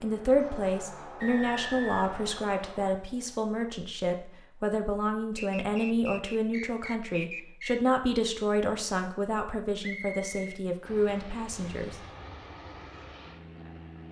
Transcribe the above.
In the third place, international law prescribed that a peaceful merchant ship, whether belonging to an enemy or to a neutral country, should not be destroyed or sunk without provision for the safety of crew and passengers.